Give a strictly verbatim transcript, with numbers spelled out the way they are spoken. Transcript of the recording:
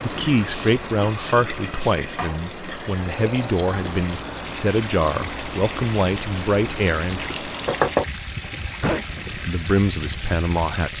The key scraped round harshly twice, and when the heavy door had been set ajar, welcome light and bright air entered. The brims of his Panama hat